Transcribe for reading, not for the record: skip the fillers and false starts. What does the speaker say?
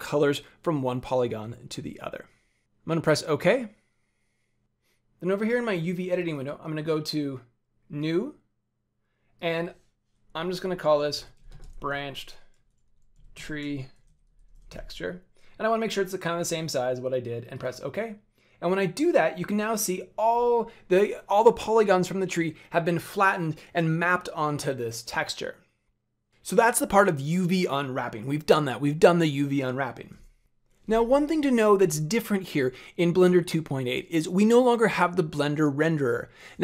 colors from one polygon to the other. I'm going to press OK. Then over here in my UV editing window, I'm going to go to New, and I'm just going to call this Branched Tree Texture. And I want to make sure it's kind of the same size as what I did, and press OK. And when I do that, you can now see all the polygons from the tree have been flattened and mapped onto this texture. So that's the part of UV unwrapping. We've done that. We've done the UV unwrapping. Now, one thing to know that's different here in Blender 2.8 is we no longer have the Blender renderer.